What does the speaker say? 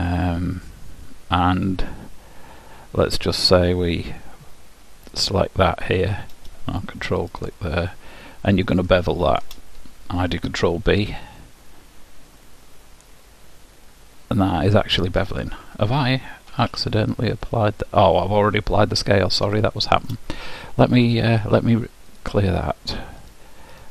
and let's just say we select that here. I'll control click there, and you're going to bevel that. I do control B, and that is actually beveling. Have I accidentally applied the, oh, I've already applied the scale, sorry, that was happening. Let me clear that.